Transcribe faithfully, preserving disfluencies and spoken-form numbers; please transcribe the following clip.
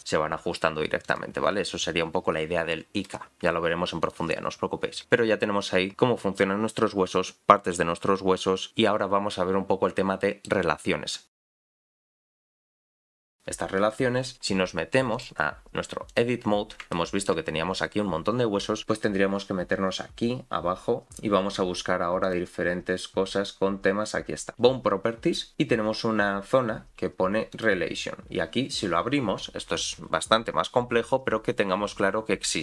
se van ajustando directamente, ¿vale? Eso sería un poco la idea del I K, ya lo veremos en profundidad, no os preocupéis. Pero ya tenemos ahí cómo funcionan nuestros huesos, partes de nuestros huesos, y ahora vamos a ver un poco el tema de relaciones. Estas relaciones, si nos metemos a nuestro Edit Mode, hemos visto que teníamos aquí un montón de huesos, pues tendríamos que meternos aquí abajo y vamos a buscar ahora diferentes cosas con temas. Aquí está, Bone Properties, y tenemos una zona que pone Relation, y aquí si lo abrimos, esto es bastante más complejo, pero que tengamos claro que existe